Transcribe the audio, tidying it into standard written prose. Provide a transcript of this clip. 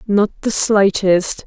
Not the slightest.